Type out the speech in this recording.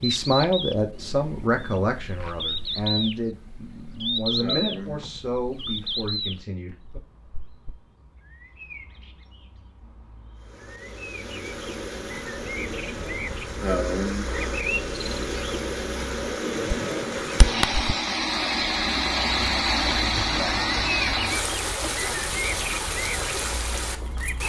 He smiled at some recollection or other, and it was a minute or so before he continued.